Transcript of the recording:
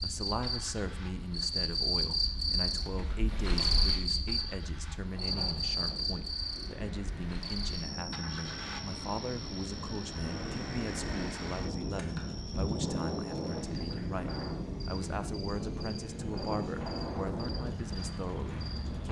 A saliva served me in the stead of oil, and I toiled 8 days to produce 8 edges terminating in a sharp point, the edges being 1.5 inches in length. My father, who was a coachman, kept me at school till I was 11, by which time I had learned to read and write. I was afterwards apprenticed to a barber, where I learned my business thoroughly.